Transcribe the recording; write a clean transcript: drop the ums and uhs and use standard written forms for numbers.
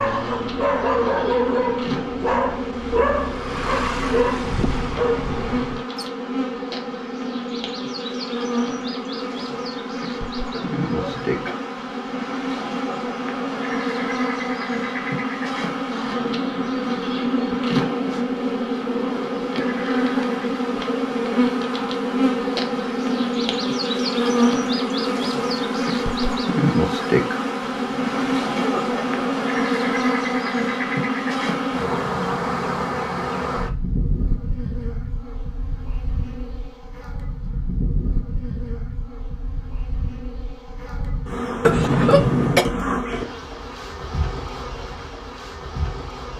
(no speech)